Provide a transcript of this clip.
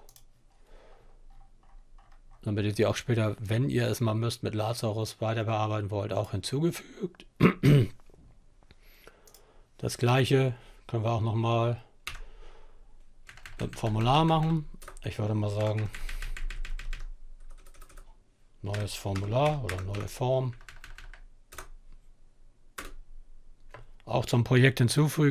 Damit ihr sie auch später, wenn ihr es mal müsst, mit Lazarus weiter bearbeiten wollt, auch hinzugefügt. Das gleiche können wir auch nochmal mit dem Formular machen. Ich würde mal sagen, neues Formular oder neue Form. Auch zum Projekt hinzufügen.